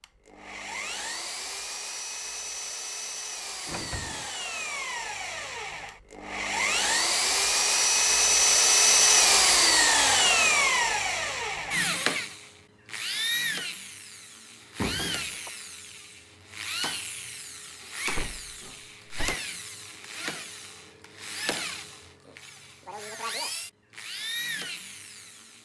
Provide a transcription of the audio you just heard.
What are you looking at here?